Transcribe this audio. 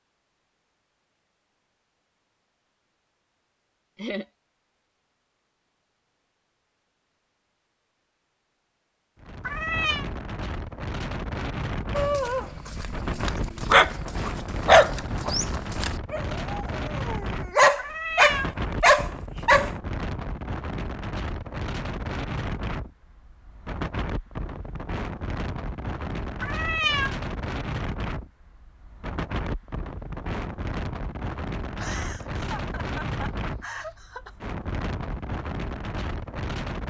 (no speech)